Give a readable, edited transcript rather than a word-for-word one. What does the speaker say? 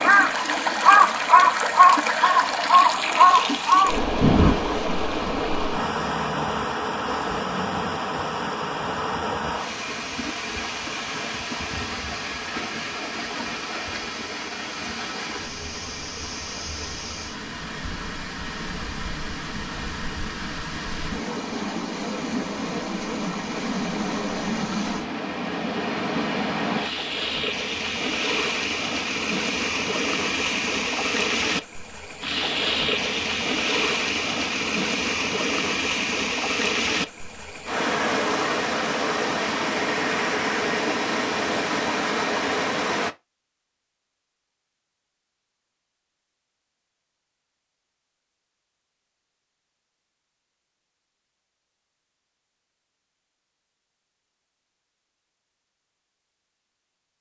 (no speech)